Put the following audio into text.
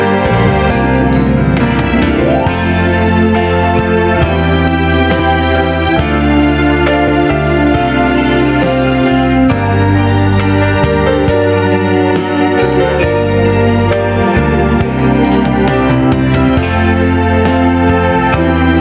(no speech)